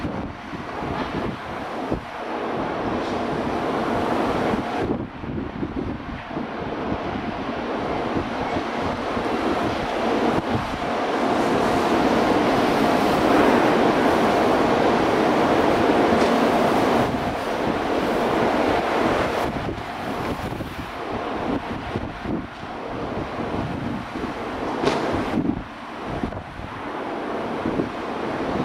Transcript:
(no speech)